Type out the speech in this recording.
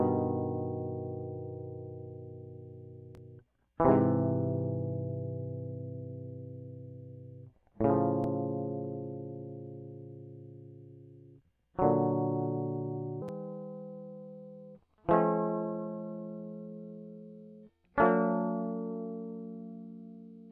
(no speech)